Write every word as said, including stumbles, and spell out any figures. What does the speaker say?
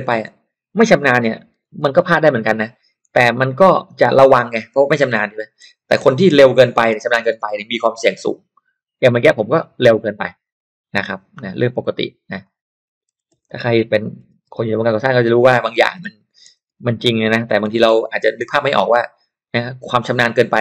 ไปไม่ชำนาญเนี่ยมันก็พลาดได้เหมือนกันนะแต่มันก็จะระวังไงเพราะไม่ชำนาญใช่ไหมแต่คนที่เร็วเกินไปชำนาญเกินไปมีความเสี่ยงสูงอย่างเมื่อกี้ผมก็เร็วเกินไปนะครับนะเรื่องปกตินะถ้าใครเป็นคนอยู่ในวงการก่อสร้างก็จะรู้ว่าบางอย่างมันมันจริงนะแต่บางทีเราอาจจะนึกภาพไม่ออกว่านะความชำนาญเกินไป